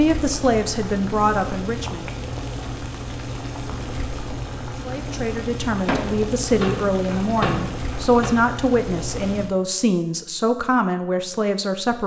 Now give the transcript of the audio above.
Many of the slaves had been brought up in Richmond. The slave trader determined to leave the city early in the morning, so as not to witness any of those scenes so common where slaves are separated